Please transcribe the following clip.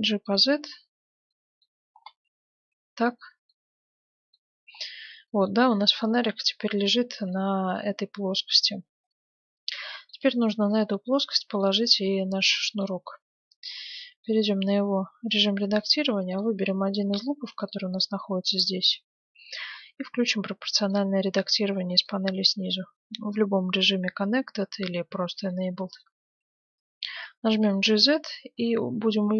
GPZ. Так. Вот, да, у нас фонарик теперь лежит на этой плоскости. Теперь нужно на эту плоскость положить и наш шнурок. Перейдем на его режим редактирования, выберем один из лупов, который у нас находится здесь, и включим пропорциональное редактирование из панели снизу. В любом режиме Connected или просто Enabled. Нажмем GZ и будем